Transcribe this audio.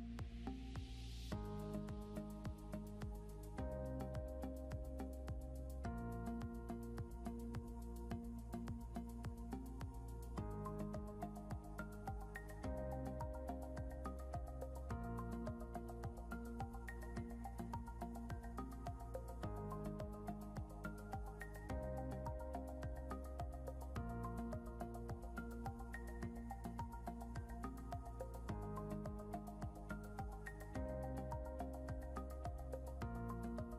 (no speech)